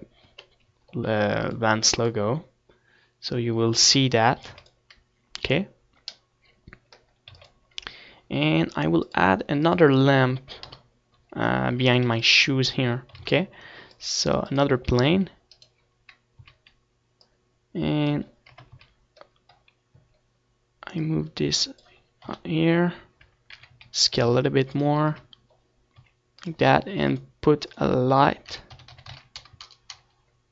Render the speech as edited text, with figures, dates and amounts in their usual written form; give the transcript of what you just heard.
Vans logo, so you will see that. Okay, and I will add another lamp behind my shoes here. Okay, so another plane, and I move this here, scale a little bit more like that, and put a light